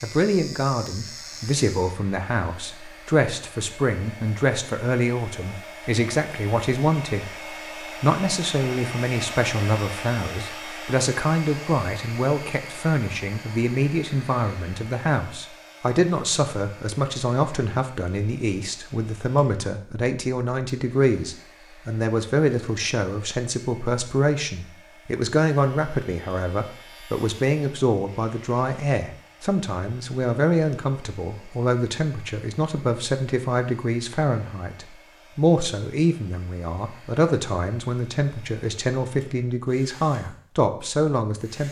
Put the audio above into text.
A brilliant garden, visible from the house, dressed for spring and dressed for early autumn, is exactly what is wanted. Not necessarily from any special love of flowers, but as a kind of bright and well-kept furnishing of the immediate environment of the house. I did not suffer as much as I often have done in the East with the thermometer at 80 or 90 degrees, and there was very little show of sensible perspiration. It was going on rapidly, however, but was being absorbed by the dry air. Sometimes we are very uncomfortable, although the temperature is not above 75 degrees Fahrenheit. More so even than we are at other times when the temperature is 10 or 15 degrees higher. Stop so long as the temperature